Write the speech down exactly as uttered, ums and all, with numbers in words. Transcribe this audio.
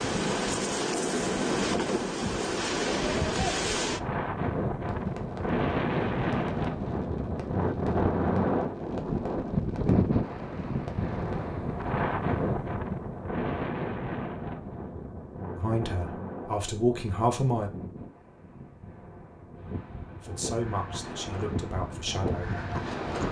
Behind her, after walking half a mile, suffered so much that she looked about for shadow.